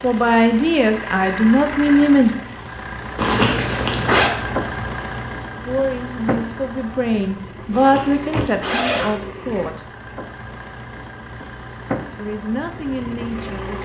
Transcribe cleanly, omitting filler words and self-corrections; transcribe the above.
So by ideas, I do not mean images. Story used to be brain, but with inception of thought. There is nothing in nature which